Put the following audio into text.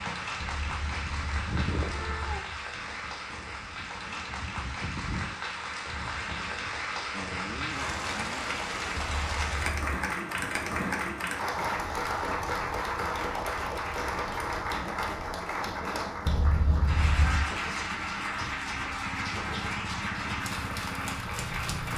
(no speech)